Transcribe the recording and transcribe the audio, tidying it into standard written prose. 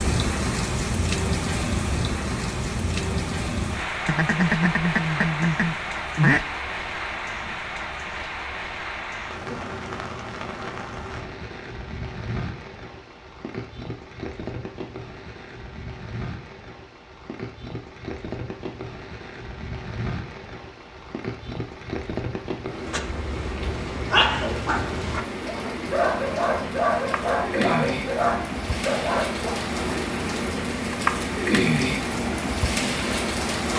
(no speech)